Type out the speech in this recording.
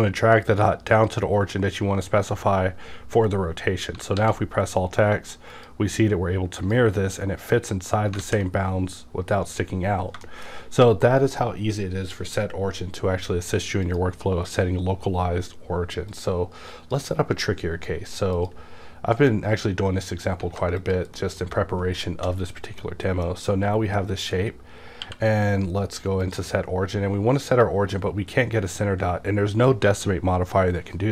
and drag the dot down to the origin that you want to specify for the rotation. So now if we press Alt X, we see that we're able to mirror this and it fits inside the same bounds without sticking out. So that is how easy it is for Set Origin to actually assist you in your workflow of setting localized origins. So let's set up a trickier case. So I've been actually doing this example quite a bit just in preparation of this particular demo. So now we have this shape, and let's go into Set Origin, and we want to set our origin, but we can't get a center dot, and there's no decimate modifier that can do